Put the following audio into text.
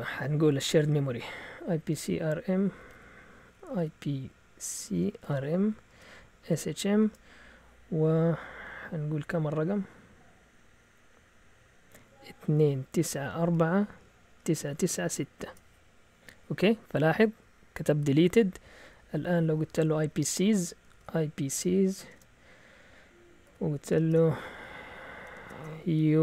هنقول الشيرد ميموري IPCRM SHM، وهنقول كم الرقم 294996. اوكي، فلاحظ كتب deleted. الآن لو قلت له IPCs وقلت له